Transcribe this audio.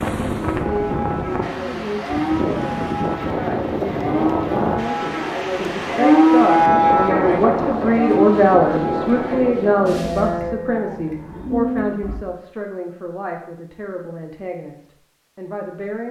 What degree or valor swiftly acknowledged Buck's supremacy or found himself struggling for life with a terrible antagonist, and by the bearing